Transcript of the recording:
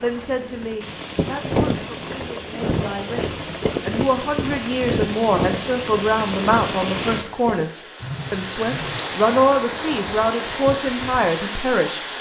Then said to me, that one from whom was made thy race, and who 100 years and more has circled round the mount on the first cornice, and swept, run o'er the sea throughout its course entire, to perish,